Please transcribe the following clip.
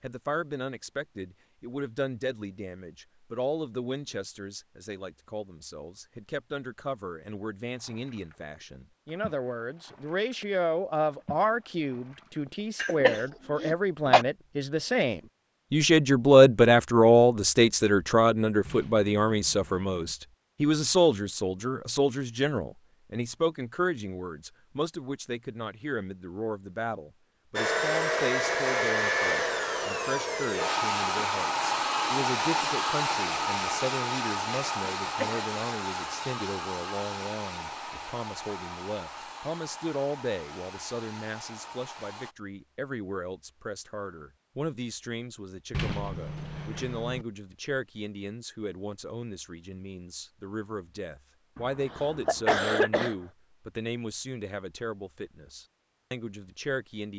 Had the fire been unexpected, it would have done deadly damage, but all of the Winchesters, as they like to call themselves, had kept under cover and were advancing Indian fashion. In other words, the ratio of R cubed to T squared for every planet is the same. You shed your blood, but after all, the states that are trodden underfoot by the army suffer most. He was a soldier's soldier, a soldier's general, and he spoke encouraging words, most of which they could not hear amid the roar of the battle. But his calm face told their intent, and fresh courage came into their hearts. It was a difficult country, and the Southern leaders must know that the Northern army was extended over a long line, with Thomas holding the left. Thomas stood all day, while the Southern masses, flushed by victory everywhere else, pressed harder. One of these streams was the Chickamauga, which in the language of the Cherokee Indians, who had once owned this region, means the River of Death. Why they called it so, no one knew, but the name was soon to have a terrible fitness. The language of the Cherokee Indians